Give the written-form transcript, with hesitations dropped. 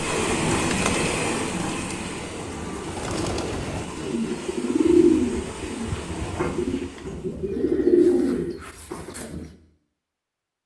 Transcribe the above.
(no speech)